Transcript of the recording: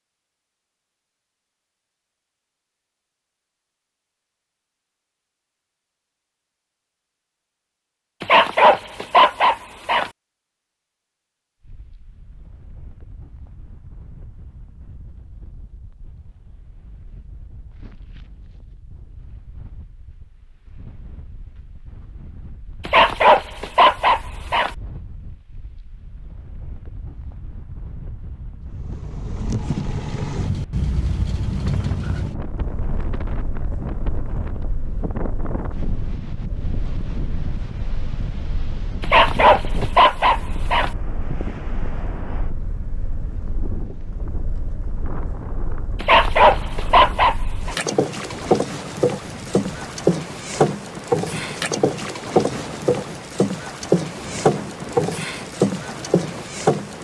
(no speech)